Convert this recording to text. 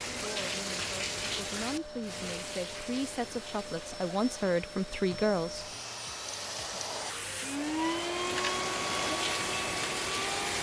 None pleased me save 3 sets of chocolates I once heard from 3 girls.